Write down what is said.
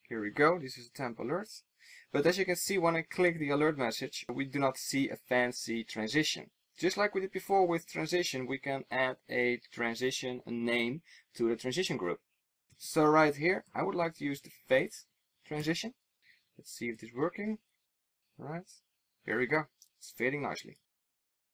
Here we go, this is a temp alert. But as you can see, when I click the alert message, we do not see a fancy transition. Just like we did before with transition, we can add a transition name to the transition group. So right here, I would like to use the fade transition. Let's see if this is working. Right, here we go. It's fading nicely.